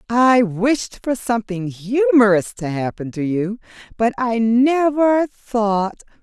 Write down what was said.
I wished for something humorous to happen to you, but I never thought